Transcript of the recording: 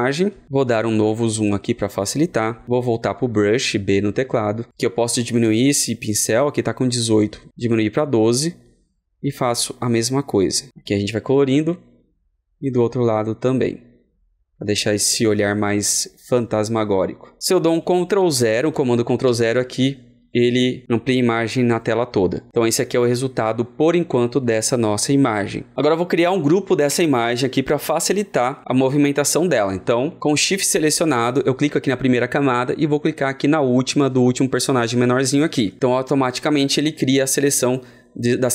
imagem, vou dar um novo zoom aqui para facilitar, vou voltar para o Brush, B no teclado, que eu posso diminuir esse pincel, aqui está com 18, diminuir para 12 e faço a mesma coisa. Aqui a gente vai colorindo e do outro lado também, para deixar esse olhar mais fantasmagórico. Se eu dou um Ctrl 0, o comando Ctrl 0 aqui, ele amplia a imagem na tela toda. Então esse aqui é o resultado por enquanto dessa nossa imagem. Agora eu vou criar um grupo dessa imagem aqui para facilitar a movimentação dela. Então com o Shift selecionado eu clico aqui na primeira camada e vou clicar aqui na última do último personagem menorzinho aqui. Então automaticamente ele cria a seleção das